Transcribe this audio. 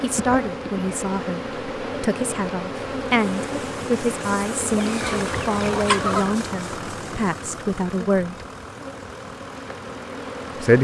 He started when he saw her, took his hat off, and, with his eyes seeming to look far away beyond her, passed without a word.